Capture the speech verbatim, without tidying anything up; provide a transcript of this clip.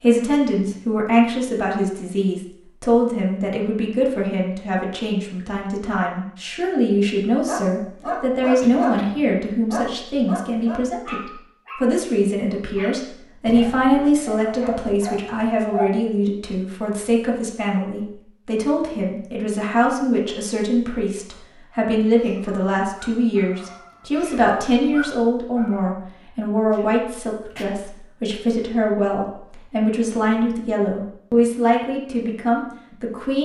His attendants, who were anxious about his disease, told him that it would be good for him to have a change from time to time. "Surely you should know, sir, that there is no one here to whom such things can be presented." For this reason it appears that he finally selected the place which I have already alluded to for the sake of his family. They told him it was a house in which a certain priest had been living for the last two years. She was about ten years old or more, and wore a white silk dress which fitted her well, and which was lined with yellow, who is likely to become the queen